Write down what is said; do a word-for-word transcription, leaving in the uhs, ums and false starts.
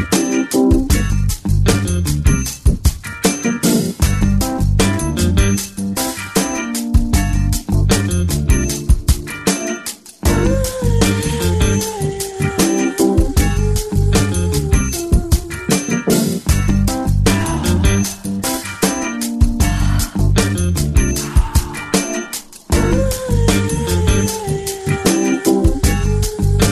(no speech)